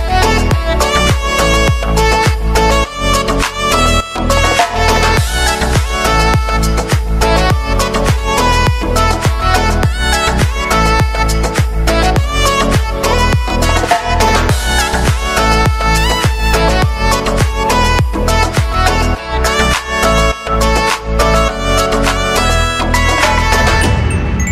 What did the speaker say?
(no speech)